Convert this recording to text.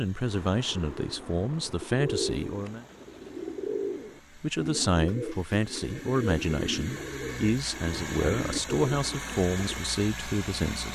and preservation of these forms, the fantasy or which are the same for fantasy or imagination, is, as it were, a storehouse of forms received through the senses.